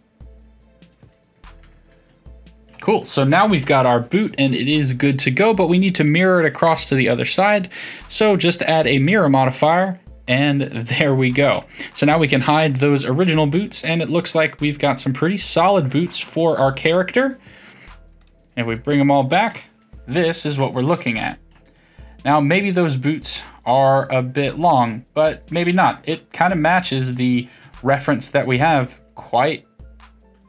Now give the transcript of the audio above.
Cool, so now we've got our boot and it is good to go, but we need to mirror it across to the other side. So just add a mirror modifier and there we go. So now we can hide those original boots and it looks like we've got some pretty solid boots for our character. And we bring them all back, this is what we're looking at. Now maybe those boots are a bit long, but maybe not. It kind of matches the reference that we have quite